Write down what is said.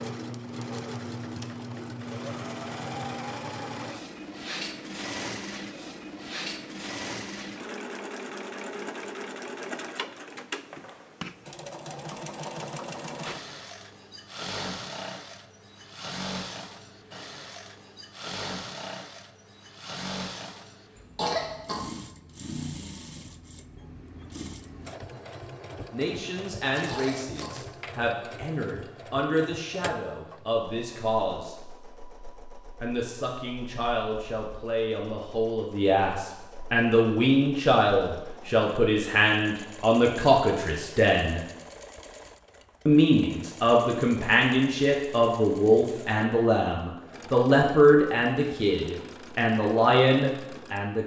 Nations and races have entered under the shadow of this cause. And the sucking child shall play on the hole of the asp, and the weaned child shall put his hand on the cockatrice' den. The meanings of the companionship of the wolf and the lamb, the leopard and the kid, and the lion and the